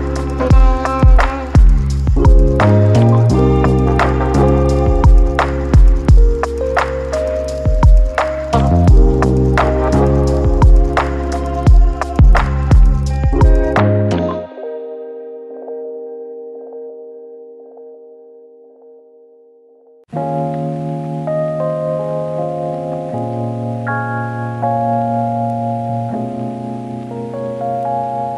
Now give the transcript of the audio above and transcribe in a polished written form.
(no speech)